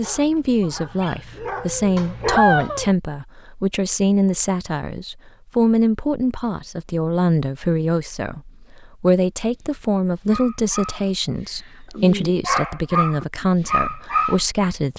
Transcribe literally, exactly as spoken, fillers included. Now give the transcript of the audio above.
The same views of life, the same tolerant temper, which are seen in the satires, form an important part of the Orlando Furioso, where they take the form of little dissertations, introduced at the beginning of a canto, or scattered